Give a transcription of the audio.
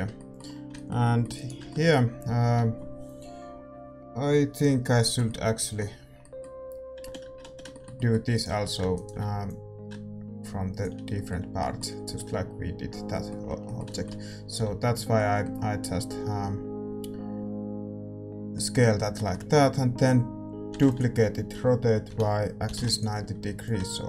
And here I think I should actually do this also from the different parts, just like we did that object. So that's why I just scale that like that, and then duplicate it, rotate by axis 90 degrees. So